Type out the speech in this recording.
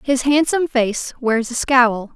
His handsome face wears a scowl.